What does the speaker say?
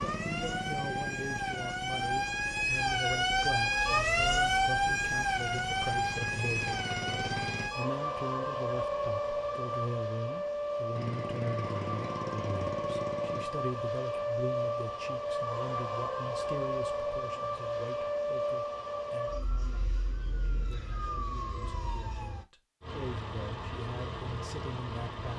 Studied the delicate bloom of their cheeks and wondered what mysterious proportions of white, ochre, and carmine she perhaps could use for a hint. Days ago she had been sitting in that